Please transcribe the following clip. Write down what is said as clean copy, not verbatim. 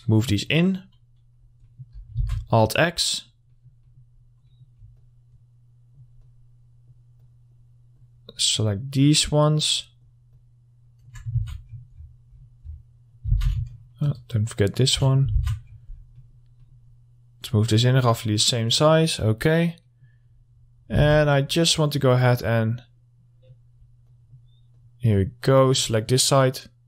Move these in. Alt X. Select these ones. Don't forget this one. Let's move this in roughly the same size. Okay. And I just want to go ahead and here we go. Select this side.